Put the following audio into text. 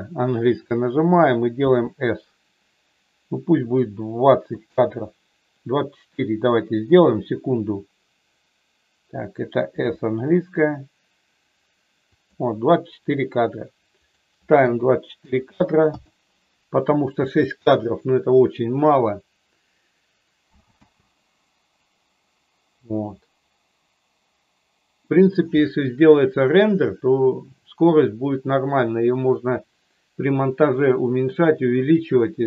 английское нажимаем и делаем S. Ну пусть будет 20 кадров. 24 давайте сделаем, секунду. Так, это S английское. Вот, 24 кадра. Ставим 24 кадра, потому что 6 кадров, ну это очень мало. Вот. В принципе, если сделается рендер, то скорость будет нормальная. Ее можно при монтаже уменьшать, увеличивать.